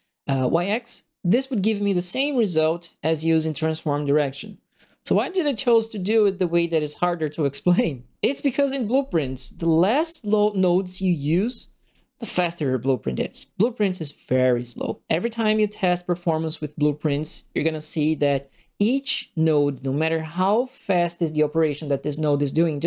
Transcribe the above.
yx, this would give me the same result as using transform direction. So why did I chose to do it the way that is harder to explain? It's because in blueprints, the less nodes you use, the faster your blueprint is. Blueprints is very slow. Every time you test performance with blueprints, you're gonna see that each node, no matter how fast is the operation that this node is doing,